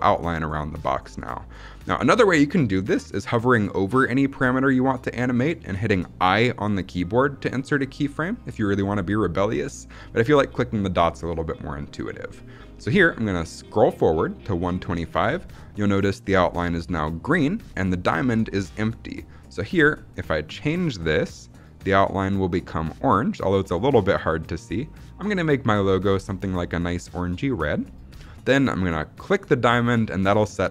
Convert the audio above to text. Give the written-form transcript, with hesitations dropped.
outline around the box now. Now, another way you can do this is hovering over any parameter you want to animate and hitting I on the keyboard to insert a keyframe if you really want to be rebellious, but I feel like clicking the dots a little bit more intuitive. So here, I'm going to scroll forward to 125. You'll notice the outline is now green and the diamond is empty. So here, if I change this, the outline will become orange, although it's a little bit hard to see. I'm going to make my logo something like a nice orangey red. Then I'm going to click the diamond and that'll set